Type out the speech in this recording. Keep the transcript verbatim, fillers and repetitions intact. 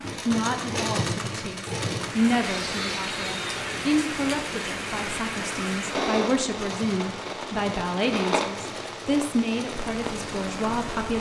Not at all fictive, never to the opera, incorruptible by sacristans, by worshippers in, by ballet dancers. This made a part of his bourgeois popularity.